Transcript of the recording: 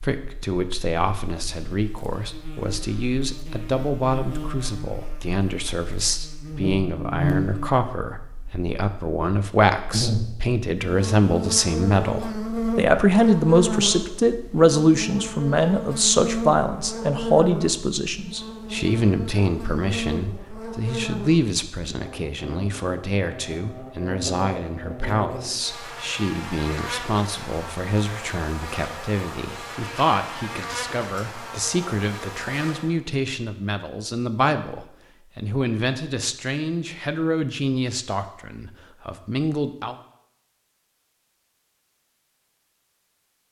trick to which Theophanes had recourse was to use a double-bottomed crucible, the undersurface being of iron or copper, and the upper one of wax, painted to resemble the same metal. They apprehended the most precipitate resolutions from men of such violence and haughty dispositions. She even obtained permission that he should leave his prison occasionally for a day or two and reside in her palace, she being responsible for his return to captivity. He thought he could discover the secret of the transmutation of metals in the Bible, and who invented a strange heterogeneous doctrine of mingled